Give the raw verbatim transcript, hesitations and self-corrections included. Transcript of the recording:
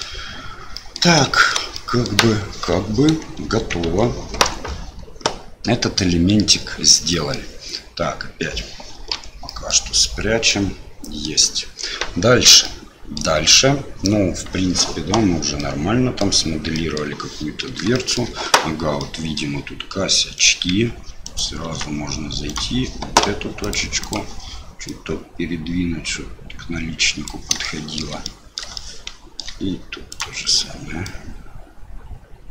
Так, как бы, как бы готово. Этот элементик сделали. Так, опять пока что спрячем. Есть. Дальше. Дальше. Ну, в принципе, да, мы уже нормально там смоделировали какую-то дверцу. Ага, вот видим вот тут косячки. Сразу можно зайти. Вот эту точечку. Чуть-то передвинуть, чтобы к наличнику подходило. И тут то же самое.